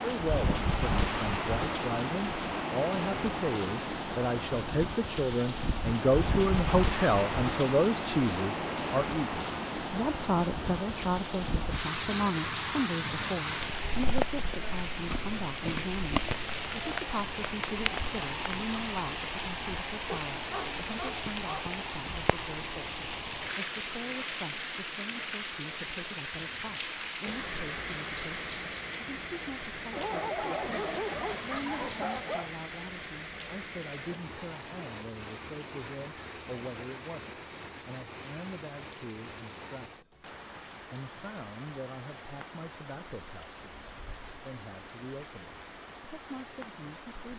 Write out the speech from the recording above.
Very well, said Mount rising. All I have to say is that I shall take the children and go to an hotel until those cheeses are eaten. Zeb saw that several shod horses had passed along it some days before, and it was this that caused him to come back and examine it. If he could possibly consider it fitter to lean their lap at the unsuitable flower, the hunters turned off on the track of the very picture. If the trail was fresh, the swimming person could take it up at its top, in which case he was a person. Excuse me to start then never thought to allow latitude. I said I didn't care a hang whether the soap was in or whether it wasn't, and I ran the bag to and strapped it, and found that I had packed my tobacco pouches and had to reopen it. It took more fitting, he threw